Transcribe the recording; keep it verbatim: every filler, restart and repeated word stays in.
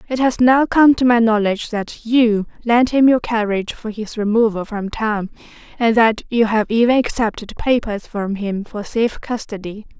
It has now come to my knowledge that you lent him your carriage for his removal from town, and that you have even accepted papers from him for safe custody.